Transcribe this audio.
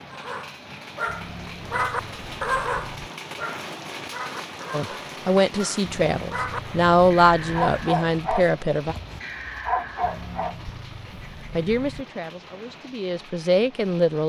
I went to see Travels, now lodging up behind the parapet of... My dear Mr. Travels, I wish to be as prosaic and literal